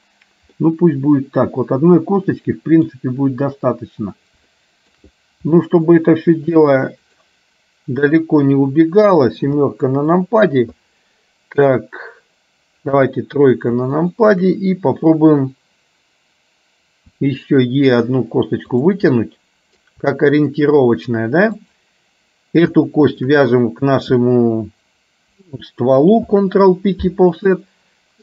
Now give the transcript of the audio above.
Ну пусть будет так. Вот одной косточки в принципе будет достаточно. Ну, чтобы это все дело далеко не убегало. 7 на нампаде. Так, давайте 3 на нампаде и попробуем еще одну косточку вытянуть. Как ориентировочная, да? Эту кость вяжем к нашему стволу Ctrl-P Keep Offset.